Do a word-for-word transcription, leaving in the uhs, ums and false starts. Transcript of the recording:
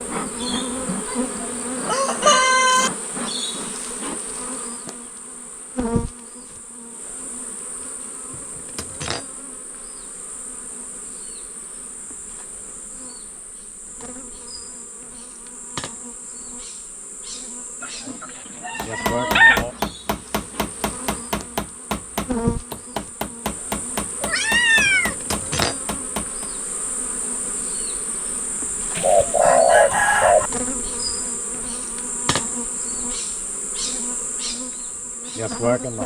Just working now.